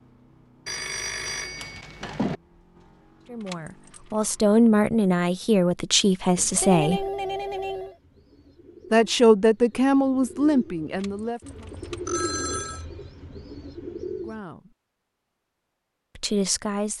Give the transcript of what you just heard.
More, while Stone, Martin, and I hear what the chief has to say. That showed that the camel was limping and the left ground. To disguise